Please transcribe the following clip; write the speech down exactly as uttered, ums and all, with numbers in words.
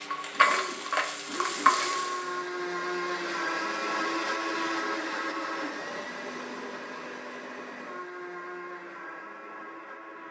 (no speech)